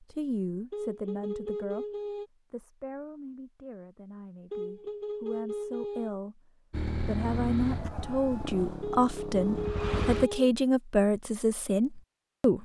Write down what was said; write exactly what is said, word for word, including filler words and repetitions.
"To you," said the nun to the girl, "the sparrow may be dearer than I may be, who am so ill. But have I not told you often that the caging of birds is a sin?" "Oh,"